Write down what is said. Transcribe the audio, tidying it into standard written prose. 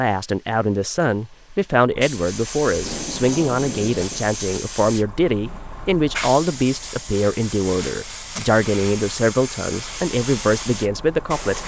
last, and out in the sun, we found Edward the Forest, swinging on a gate and chanting a farmyard ditty in which all the beasts appear in due order, jargoning into several tones, and every verse begins with the couplet,